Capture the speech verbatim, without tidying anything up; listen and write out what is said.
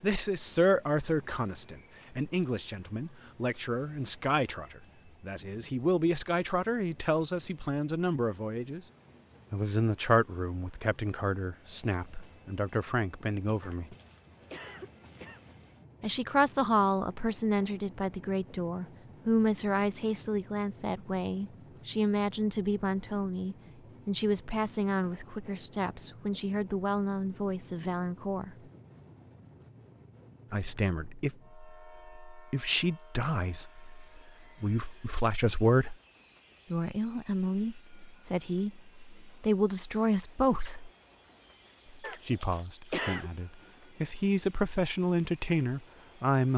This is Sir Arthur Coniston, an English gentleman, lecturer and sky-trotter. That is, he will be a sky-trotter. He tells us he plans a number of voyages. I was in the chart room with Captain Carter, Snap, and Doctor Frank bending over me. As she crossed the hall, a person entered it by the great door, whom, as her eyes hastily glanced that way, she imagined to be Montoni, and she was passing on with quicker steps when she heard the well-known voice of Valancourt. I stammered, If... if she dies, will you flash us word? You are ill, Emily, said he. They will destroy us both. She paused, then added, If he's a professional entertainer, I'm